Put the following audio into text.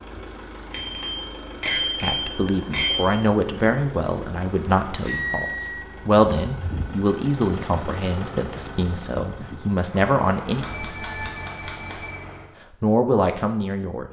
And believe me, for I know it very well, and I would not tell you false. Well then, you will easily comprehend that this being so, you must never on any... Nor will I come near yours.